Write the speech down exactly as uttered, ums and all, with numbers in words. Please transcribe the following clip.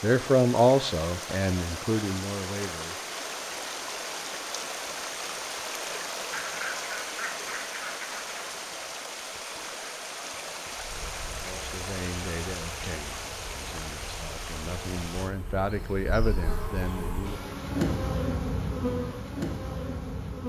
They're from also, and including more later. Okay. Nothing more emphatically evident than